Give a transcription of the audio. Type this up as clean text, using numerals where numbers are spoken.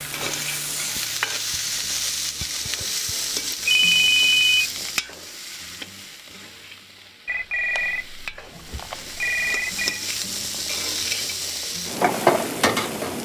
(no speech)